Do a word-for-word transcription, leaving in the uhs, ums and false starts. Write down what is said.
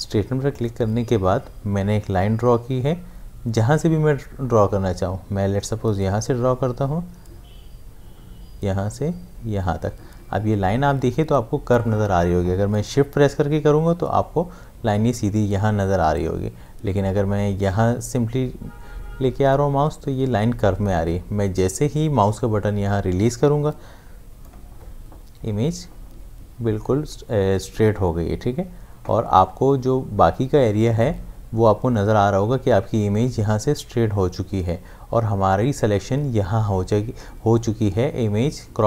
Statement पर click करने के बाद मैंने एक लाइन ड्रॉ की है, जहाँ से भी मैं ड्रॉ करना चाहूँ। मैं लेट सपोज यहाँ से ड्रॉ करता हूँ, यहाँ से यहाँ तक। अब ये लाइन आप देखिए तो आपको कर्व नज़र आ रही होगी। अगर मैं शिफ्ट प्रेस करके करूँगा तो आपको लाइन ये सीधी यहाँ नज़र आ रही होगी, लेकिन अगर मैं यहाँ सिंपली लेके आ रहा हूँ माउस तो ये लाइन कर्व में आ रही है। मैं जैसे ही माउस का बटन यहाँ रिलीज़ करूँगा, इमेज बिल्कुल स्ट्रेट हो गई है, ठीक है। और आपको जो बाकी का एरिया है वो आपको नज़र आ रहा होगा कि आपकी इमेज यहाँ से स्ट्रेट हो चुकी है और हमारी सिलेक्शन यहाँ हो जाएगी हो चुकी है इमेज